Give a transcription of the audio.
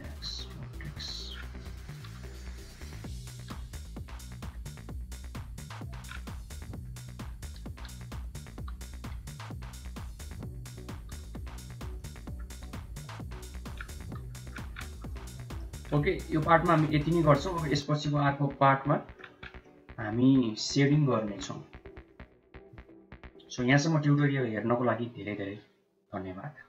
X matrix. Okay, यो पार्टमा हामी यति नै गर्छौं। अब यसपछिको अर्को पार्टमा हामी सेडिङ गर्ने छौं। सो यहाँसम्म ट्युटोरियल हेर्नको लागि धेरै धेरै धन्यवाद।